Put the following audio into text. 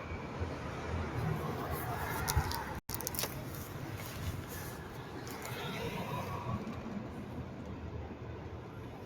(no speech)